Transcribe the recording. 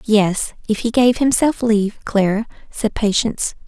"Yes, if he gave himself leave, Clara," said Patience.